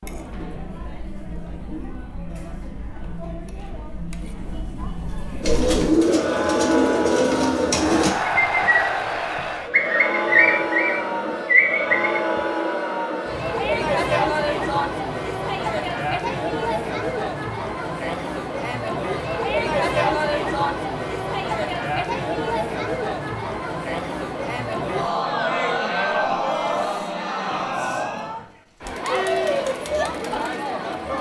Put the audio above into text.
(no speech)